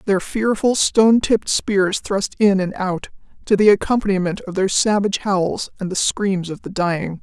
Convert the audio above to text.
their fearful stone-tipped spears thrust in and out, to the accompaniment of their savage howls and the screams of the dying.